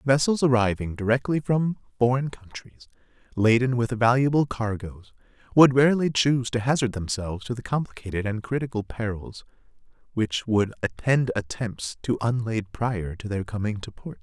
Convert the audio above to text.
Vessels arriving directly from foreign countries, laden with valuable cargoes, would rarely choose to hazard themselves to the complicated and critical perils which would attend attempts to unlade prior to their coming to port.